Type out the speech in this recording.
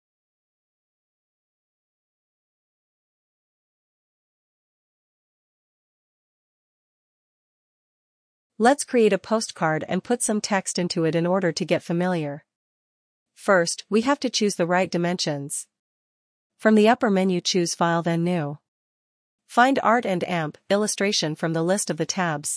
Let's create a postcard and put some text into it in order to get familiar. First, we have to choose the right dimensions. From the upper menu, choose File, then New. Find Art and AMP illustration from the list of the tabs.